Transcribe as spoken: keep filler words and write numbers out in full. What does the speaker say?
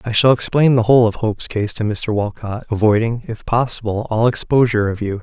I shall explain the whole of Hope's case to Mister Walcott, avoiding, if possible, all exposure of you